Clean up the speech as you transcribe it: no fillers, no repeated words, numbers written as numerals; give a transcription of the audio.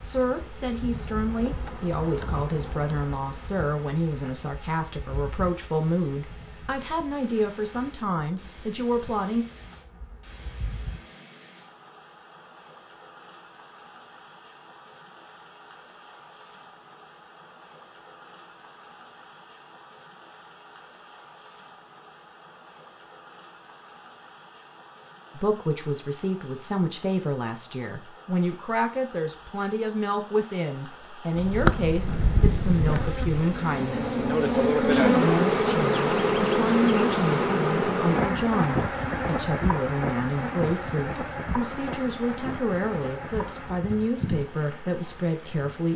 "Sir," said he sternly. He always called his brother-in-law "sir" when he was in a sarcastic or reproachful mood. "I've had an idea for some time that you were plotting..." Book which was received with so much favor last year. When you crack it, there's plenty of milk within. And in your case, it's the milk of human kindness. Notice a little bit Uncle John, a chubby little man in a gray suit, whose features were temporarily eclipsed by the newspaper that was spread carefully